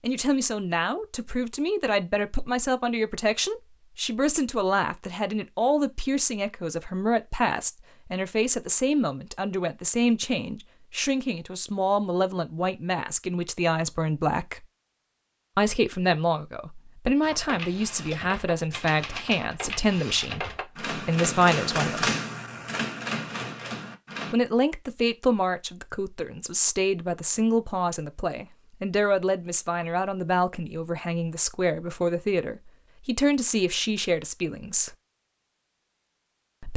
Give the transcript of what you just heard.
And you tell me so now, to prove to me that I'd better put myself under your protection?" She burst into a laugh that had in it all the piercing echoes of her Murrett past, and her face at the same moment underwent the same change, shrinking into a small malevolent white mask in which the eyes burned black. "I escaped from them long ago, but in my time there used to be half a dozen fagged hands to tend the machine, and Miss Viner's one of them." When at length the fateful march of the Cothurns was stayed by the single pause in the play, and Darrow had led Miss Viner out on the balcony overhanging the square before the theatre, he turned to see if she shared his feelings.